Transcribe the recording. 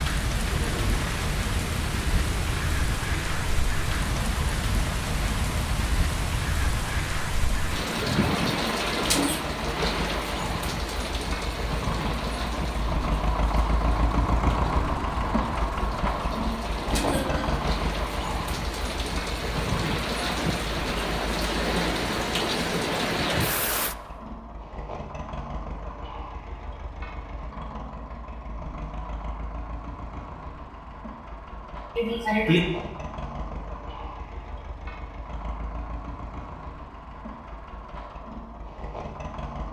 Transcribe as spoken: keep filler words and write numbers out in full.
Click.